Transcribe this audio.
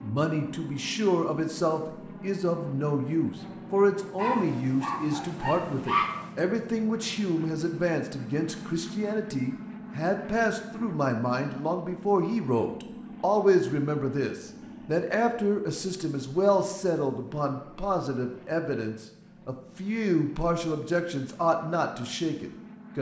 Money, to be sure of itself, is of no use, for its only use is to part with it. Everything which Hume has advanced against Christianity had passed through my mind long before he wrote. Always remember this, that after a system is well settled upon positive evidence, a few partial objections ought not to shake it.